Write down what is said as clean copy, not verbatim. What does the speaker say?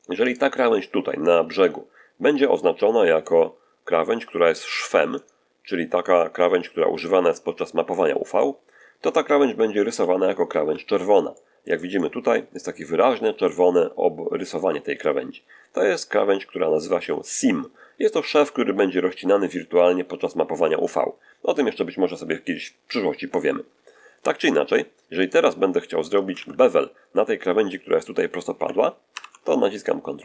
Jeżeli ta krawędź tutaj na brzegu będzie oznaczona jako krawędź, która jest szwem, czyli taka krawędź, która używana jest podczas mapowania UV, to ta krawędź będzie rysowana jako krawędź czerwona. Jak widzimy tutaj jest takie wyraźne czerwone rysowanie tej krawędzi. To jest krawędź, która nazywa się SIM. Jest to szef, który będzie rozcinany wirtualnie podczas mapowania UV. O tym jeszcze być może sobie kiedyś w przyszłości powiemy. Tak czy inaczej, jeżeli teraz będę chciał zrobić bevel na tej krawędzi, która jest tutaj prostopadła, to naciskam Ctrl